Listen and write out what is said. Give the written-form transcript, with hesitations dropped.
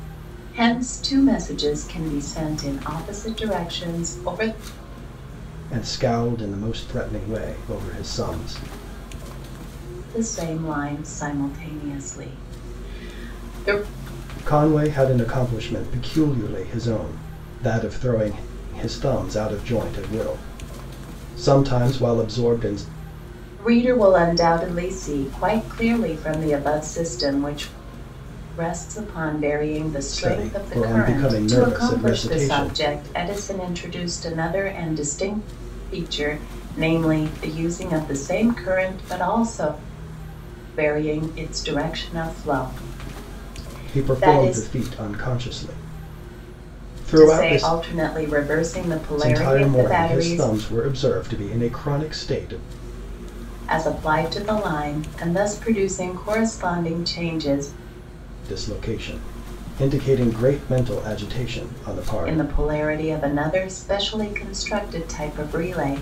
Hence, 2 messages can be sent in opposite directions over... And scowled in the most threatening way over his sons. The same line simultaneously. Conway had an accomplishment peculiarly his own, that of throwing his thumbs out of joint at will. Sometimes, while absorbed in... Reader will undoubtedly see quite clearly from the above system, which rests upon varying the strength of the current. To accomplish this object, Edison introduced another and distinct feature, namely the using of the same current but also varying its direction of flow. He performed the feat unconsciously. Throughout alternately reversing the polarity of the batteries, his thumbs were observed to be in a chronic state of as applied to the line, and thus producing corresponding changes dislocation, indicating great mental agitation on the part in the polarity of another specially constructed type of relay.